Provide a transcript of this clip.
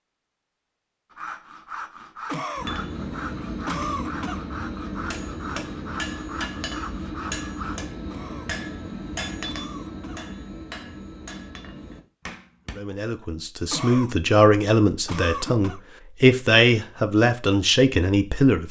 Roman eloquence to smooth the jarring elements of their tongue, if they have left unshaken any pillar of